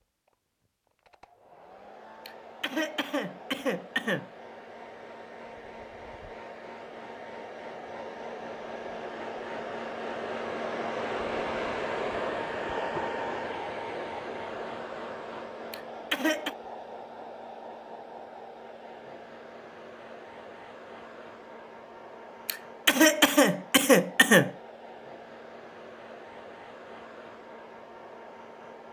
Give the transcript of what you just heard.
(no speech)